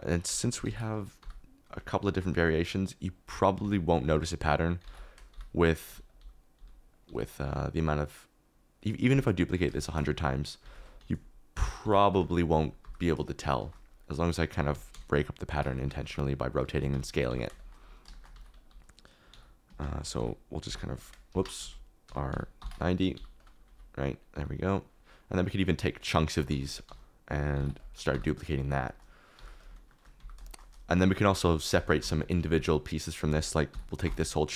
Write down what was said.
And since we have a couple of different variations, you probably won't notice a pattern with the amount of, even if I duplicate this 100 times, you probably won't be able to tell, as long as I kind of break up the pattern intentionally by rotating and scaling it. So we'll just kind of, whoops, R90, right, there we go. And then we could even take chunks of these and start duplicating that. And then we can also separate some individual pieces from this, like we'll take this whole